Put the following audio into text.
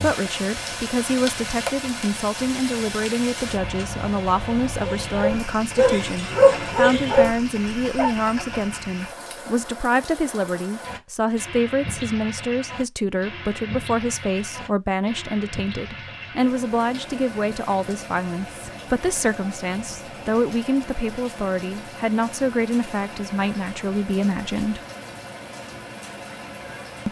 But Richard, because he was detected in consulting and deliberating with the judges on the lawfulness of restoring the Constitution, found his barons immediately in arms against him, was deprived of his liberty, saw his favorites, his ministers, his tutor, butchered before his face, or banished and detainted, and was obliged to give way to all this violence. But this circumstance, though it weakened the papal authority, had not so great an effect as might naturally be imagined.